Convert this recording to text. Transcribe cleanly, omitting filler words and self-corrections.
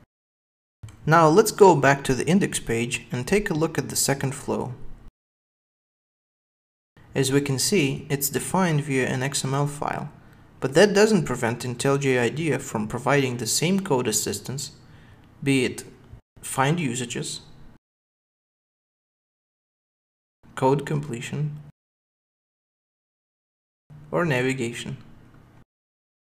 Now let's go back to the index page and take a look at the second flow. As we can see, it's defined via an XML file, but that doesn't prevent IntelliJ IDEA from providing the same code assistance, be it find usages, code completion, or navigation.